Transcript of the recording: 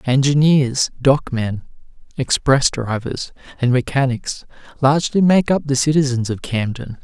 Engineers, dockmen, express drivers, and mechanics largely make up the citizens of Camden.